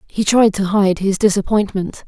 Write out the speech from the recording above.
He tried to hide his disappointment.